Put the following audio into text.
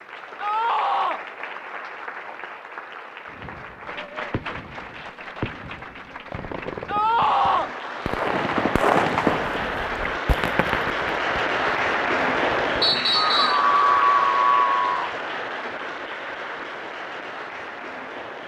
(no speech)